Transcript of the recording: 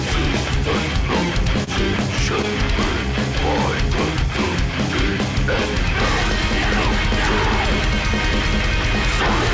(no speech)